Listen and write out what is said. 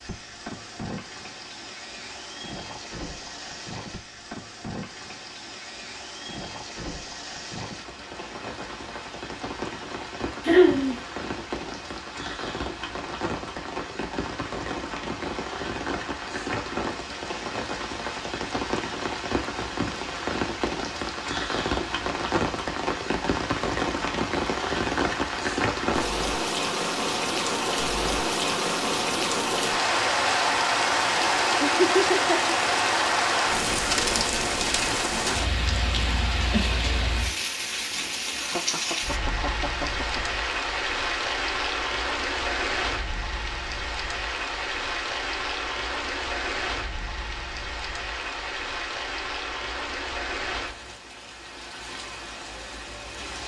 (no speech)